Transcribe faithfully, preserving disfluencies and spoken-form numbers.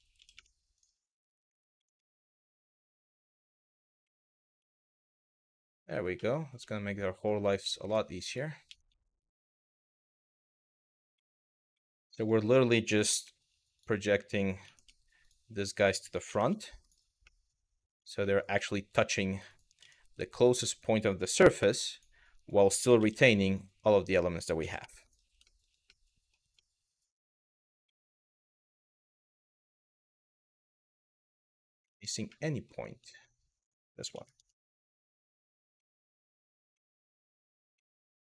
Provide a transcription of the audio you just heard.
There we go. It's going to make our whole lives a lot easier. So we're literally just projecting these guys to the front. So they're actually touching the closest point of the surface while still retaining all of the elements that we have. Missing any point. This one.